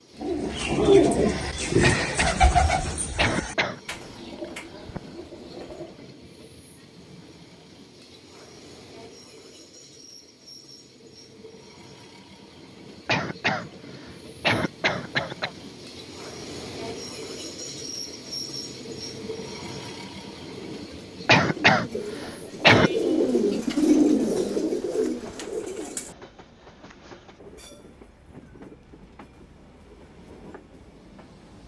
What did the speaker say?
(no speech)